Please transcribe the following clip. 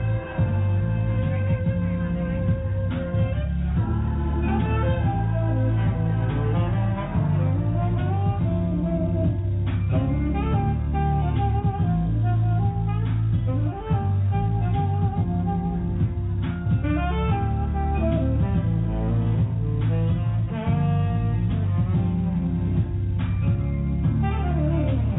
(no speech)